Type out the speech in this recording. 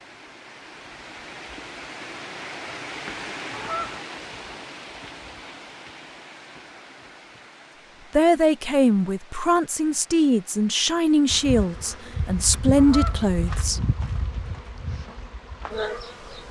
There they came with prancing steeds and shining shields and splendid clothes.